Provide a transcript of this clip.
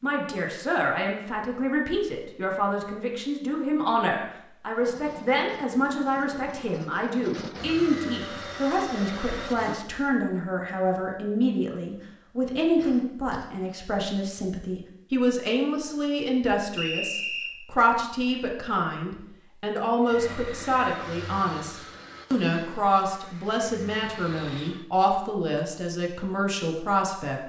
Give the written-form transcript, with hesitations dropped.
"My dear sir, I emphatically repeat it. Your father's convictions do him honor. I respect them as much as I respect him. I do, indeed." Her husband's quick glance turned on her, however, immediately, with anything but an expression of sympathy. He was aimlessly industrious, crotchety but kind, and almost quixotically honest. Una crossed blessed matrimony off the list as a commercial prospect.